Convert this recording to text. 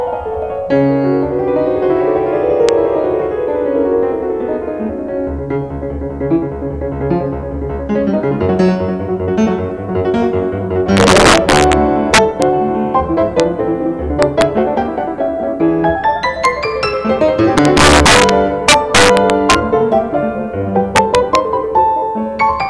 (no speech)